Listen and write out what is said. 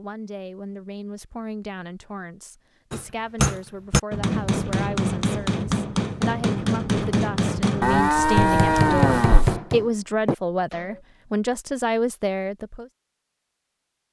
One day, when the rain was pouring down in torrents, the scavengers were before the house where I was in service, and I had come up with the dust and remained standing at the door. It was dreadful weather, when just as I was there, the post